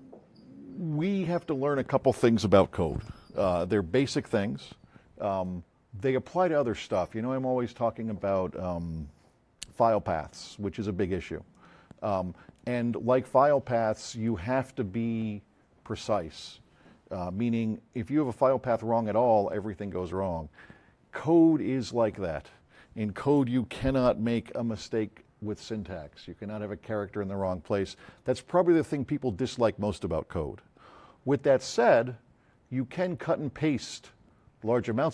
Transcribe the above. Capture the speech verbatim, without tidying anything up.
We have to learn a couple things about code. Uh, they're basic things. Um, they apply to other stuff. You know, I'm always talking about um, file paths, which is a big issue. Um, and like file paths, you have to be precise, uh, meaning if you have a file path wrong at all, everything goes wrong. Code is like that. In code, you cannot make a mistake with syntax. You cannot have a character in the wrong place. That's probably the thing people dislike most about code. With that said, you can cut and paste large amounts